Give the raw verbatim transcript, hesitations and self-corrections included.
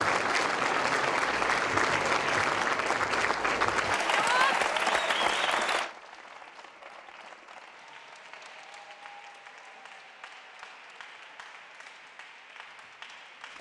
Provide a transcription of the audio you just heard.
(no speech)